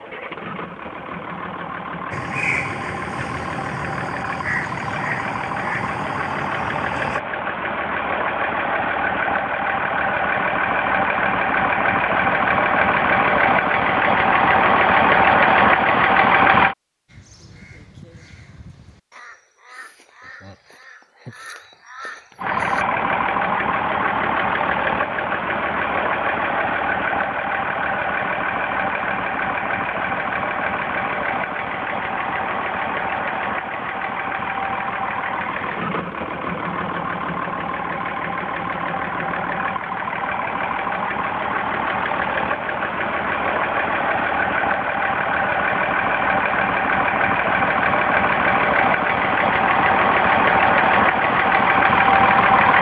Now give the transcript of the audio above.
(no speech)